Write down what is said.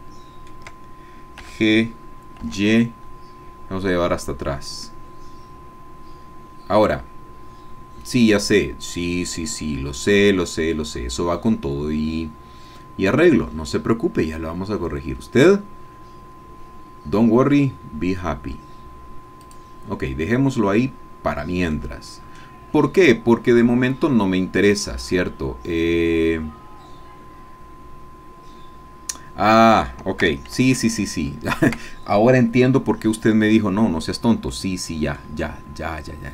G, Y, vamos a llevar hasta atrás. Ahora, sí, ya sé, sí, lo sé, eso va con todo y arreglo, no se preocupe, ya lo vamos a corregir. Usted, don't worry, be happy. Ok, dejémoslo ahí para mientras. ¿Por qué? Porque de momento no me interesa, ¿cierto? Ok, sí. Ahora entiendo por qué usted me dijo, no seas tonto. Sí, ya.